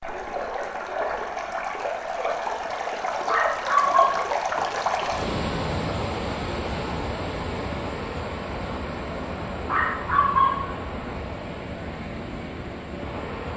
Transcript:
(no speech)